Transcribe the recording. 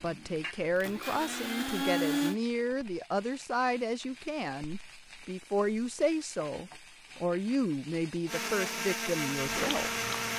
But take care in crossing to get as near the other side as you can before you say so, or you may be the first victim yourself.